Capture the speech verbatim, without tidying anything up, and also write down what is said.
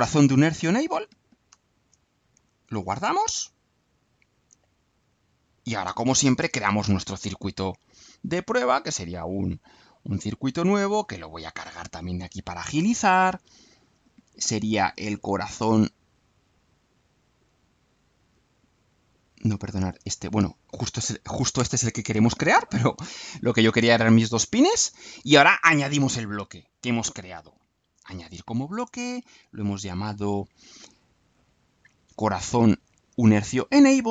razón de un hercio enable. Lo guardamos. Y ahora, como siempre, creamos nuestro circuito de prueba, que sería un, un circuito nuevo, que lo voy a cargar también de aquí para agilizar. Sería el corazón... No, perdonar, este, bueno, justo, es el, justo este es el que queremos crear, pero lo que yo quería eran mis dos pines. Y ahora añadimos el bloque que hemos creado. Añadir como bloque, lo hemos llamado corazón un hercio enable.